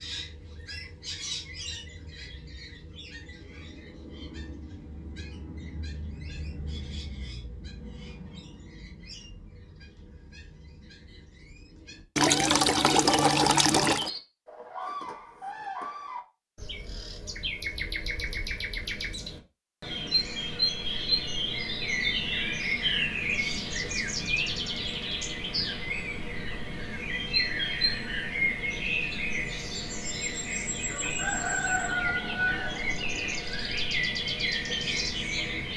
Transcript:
(no speech)